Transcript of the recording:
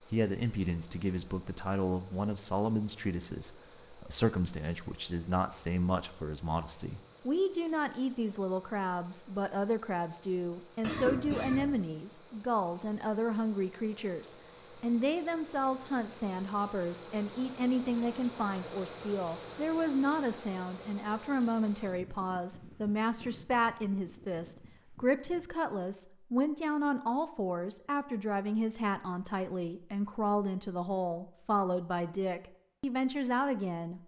he had the impudence to give his book the title of one of Solomon's treatises, a circumstance which does not say much for his modesty. We do not eat these little crabs, but other crabs do, and so do anemones, gulls, and other hungry creatures, and they themselves hunt sandhoppers and eat anything they can find or steal. There was not a sound, and after a momentary pause, the master spat in his fist, gripped his cutlass, went down on all fours after driving his hat on tightly, and crawled into the hole, followed by Dick. He ventures out again,